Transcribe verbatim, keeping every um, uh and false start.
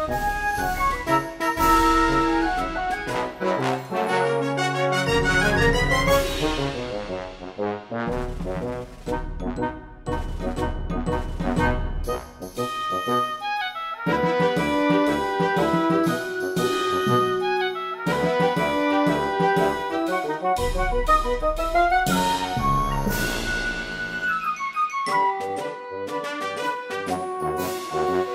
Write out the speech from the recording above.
(no speech)